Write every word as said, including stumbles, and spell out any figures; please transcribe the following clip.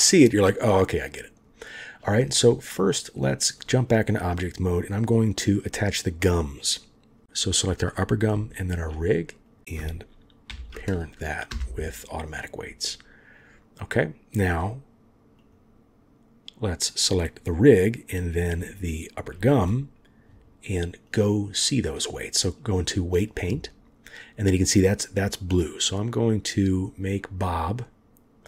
see it, you're like, oh, okay, I get it. All right, so first let's jump back into object mode, and I'm going to attach the gums. So select our upper gum and then our rig, and parent that with automatic weights. Okay, now let's select the rig and then the upper gum and go see those weights. So go into weight paint, and then you can see that's that's blue. So I'm going to make Bob